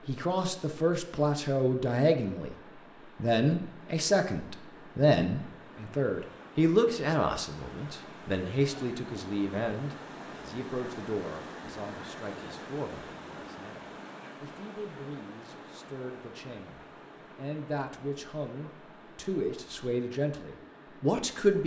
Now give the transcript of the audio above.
He crossed the first plateau diagonally, then a second, then a third. He looked at us a moment, then hastily took his leave, and, as he approached the door, I saw him strike his forehead on his neck. A feeble breeze stirred the chain, and that which hung to it swayed gently. What could